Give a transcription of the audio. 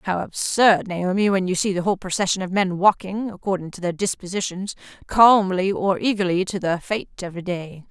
How absurd, Naomi, when you see the whole procession of men walking, according to their dispositions, calmly or eagerly to the fate of a day.